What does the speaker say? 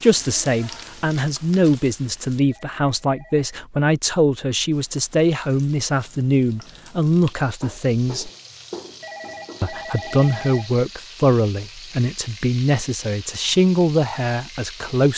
just the same, Anne has no business to leave the house like this when I told her she was to stay home this afternoon and look after things. Had done her work thoroughly, and it had been necessary to shingle the hair as close